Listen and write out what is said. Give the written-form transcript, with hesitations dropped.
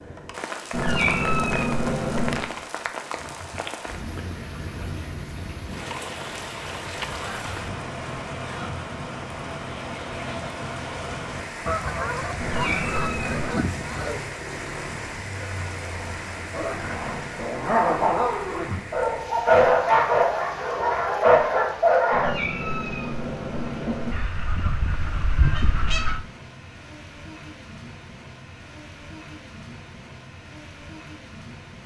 (no speech)